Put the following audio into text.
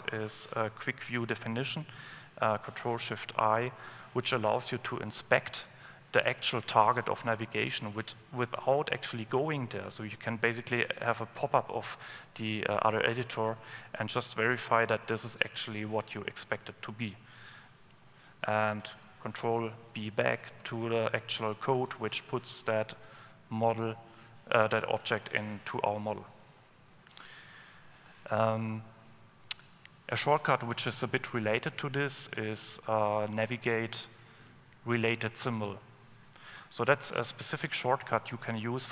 is a quick view definition, Control-Shift-I, which allows you to inspect the actual target of navigation without actually going there. So you can basically have a pop-up of the other editor and just verify that this is actually what you expect it to be. And Control-B back to the actual code, which puts that model, that object into our model. A shortcut which is a bit related to this is navigate related symbol. So that's a specific shortcut you can use